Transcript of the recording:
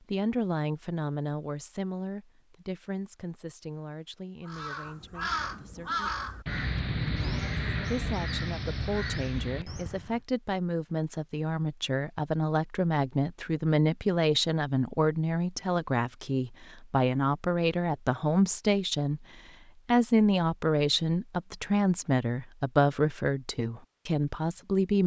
The underlying phenomena were similar, the difference consisting largely in the arrangement of the circuit and this action of the pole changer is effected by movements of the armature of an electromagnet through the manipulation of an ordinary telegraph key by an operator at the home station, as in the operation of the transmitter above referred to, can possibly be